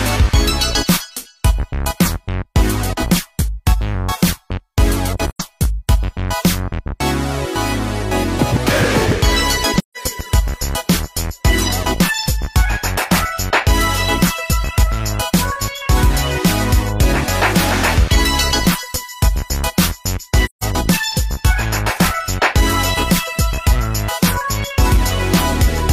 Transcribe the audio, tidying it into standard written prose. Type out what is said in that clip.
(no speech)